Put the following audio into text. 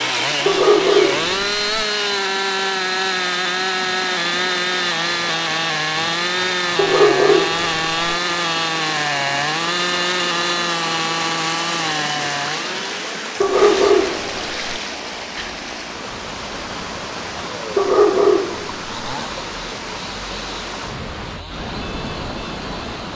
(no speech)